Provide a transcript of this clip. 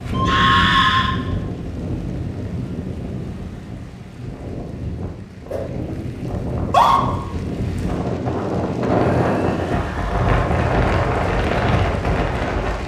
(no speech)